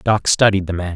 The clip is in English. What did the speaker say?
Doc studied the man.